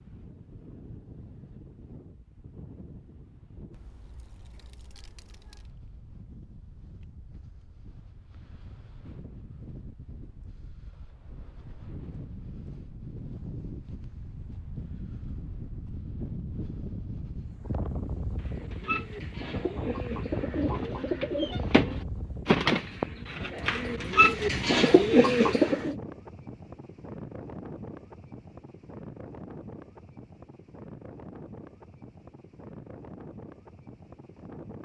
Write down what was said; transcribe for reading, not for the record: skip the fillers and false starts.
(no speech)